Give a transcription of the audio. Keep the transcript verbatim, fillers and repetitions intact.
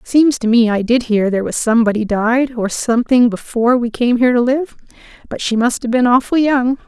Seems to me I did hear there was somebody died or something before we came here to live, but she must have been awful young.